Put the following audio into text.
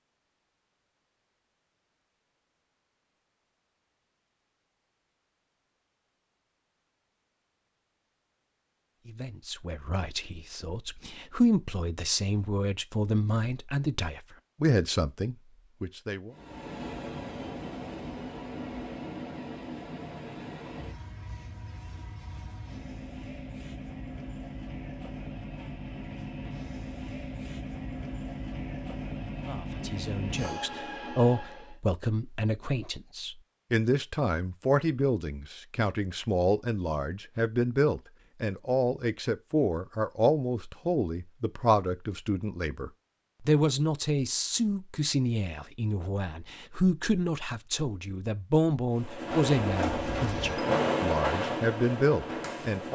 Events were right, he thought, who employed the same word for the mind and the diaphragm. We had something which they want. Laugh at his own jokes, or welcome an acquaintance. In this time, 40 buildings, counting small and large, have been built, and all except 4 are almost wholly the product of student labor. There was not a sous-cuisinière in Rouen who could not have told you that Bonbon was a man of culture. Large have been built, and